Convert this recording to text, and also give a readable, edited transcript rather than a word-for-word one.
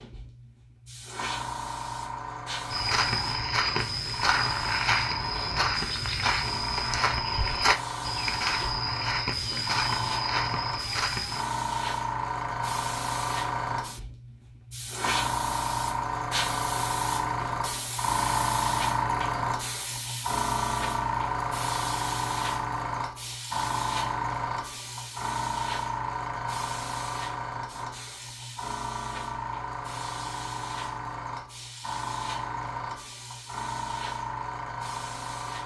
(no speech)